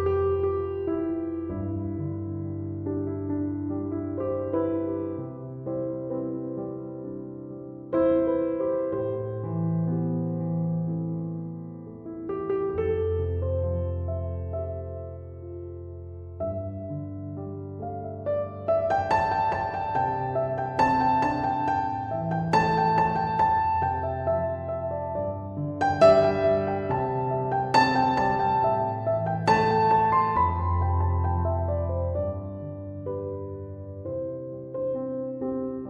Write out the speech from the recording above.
(no speech)